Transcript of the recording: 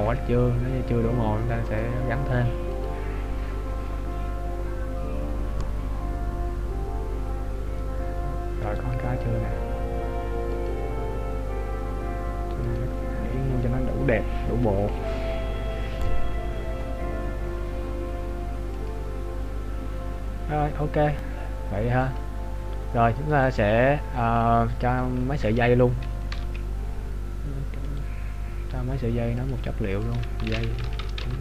hết chưa, nếu như chưa đủ màu chúng ta sẽ gắn thêm. Rồi con cá chưa nè, cho nó đủ đẹp, đủ bộ. Rồi ok vậy ha. Rồi chúng ta sẽ cho mấy sợi dây luôn, cho mấy sợi dây nó một chất liệu luôn, dây